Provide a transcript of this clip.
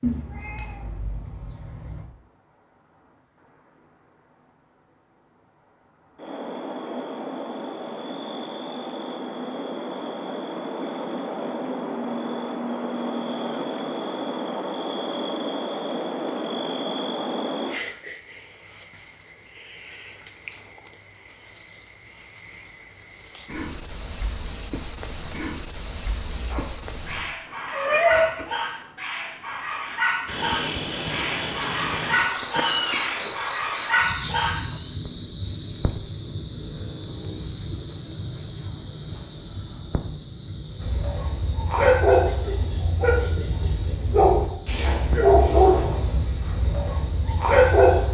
(no speech)